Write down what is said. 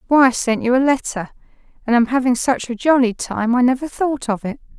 Why, I sent you a letter, and I'm having such a jolly time I never thought of it.